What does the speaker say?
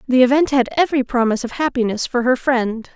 The event had every promise of happiness for her friend.